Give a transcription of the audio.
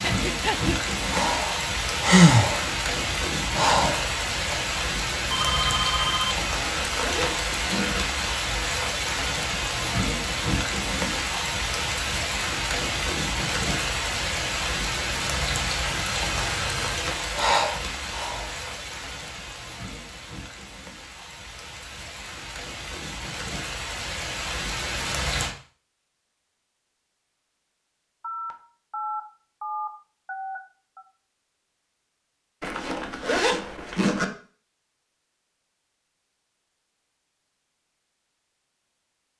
(no speech)